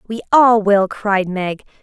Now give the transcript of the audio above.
"We all will," cried Meg.